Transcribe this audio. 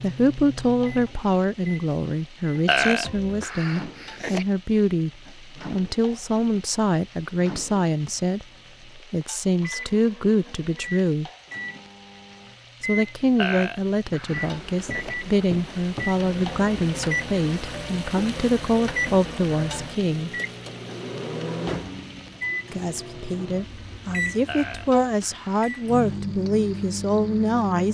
to who who told her power and glory, her riches, her wisdom, and her beauty, until Solomon sighed a great sigh and said, "It seems too good to be true." So the king wrote a letter to Balkis, bidding her follow the guidance of fate and come to the court of the wise king. Gasped Peter, as if it were as hard work to believe his own eyes